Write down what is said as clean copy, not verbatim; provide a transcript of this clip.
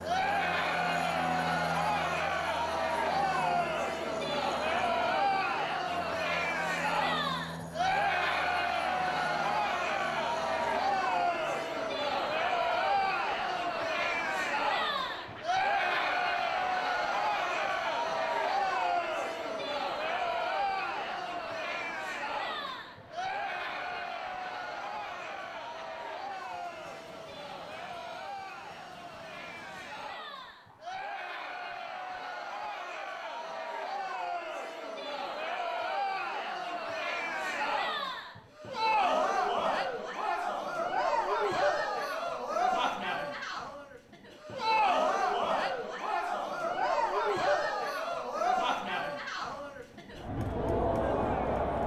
(no speech)